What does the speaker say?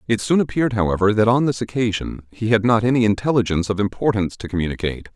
It soon appeared, however, that on this occasion he had not any intelligence of importance to communicate.